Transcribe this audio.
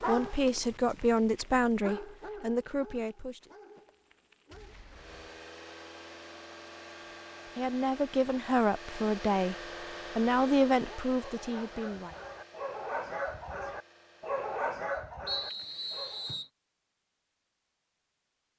One piece had got beyond its boundary, and the croupier pushed it. He had never given her up for a day, and now the event proved that he had been right.